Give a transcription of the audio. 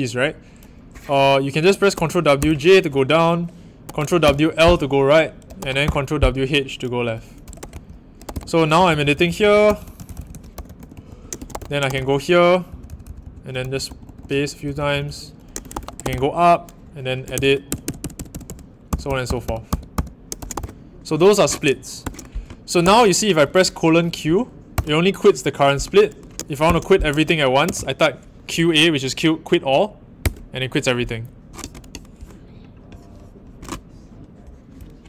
right? You can just press Ctrl W J to go down, Ctrl W L to go right, and then Ctrl W H to go left. So now I'm editing here. Then I can go here, and then just paste a few times. I can go up, and then edit, so on and so forth. So those are splits. So now you see if I press :Q, it only quits the current split. If I want to quit everything at once, I type QA, which is quit all, and it quits everything.